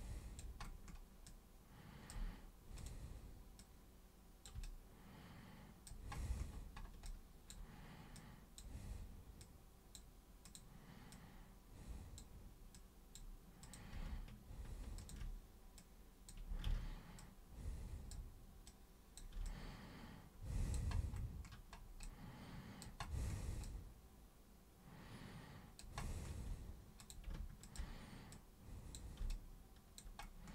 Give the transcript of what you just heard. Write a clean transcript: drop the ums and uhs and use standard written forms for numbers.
(no speech)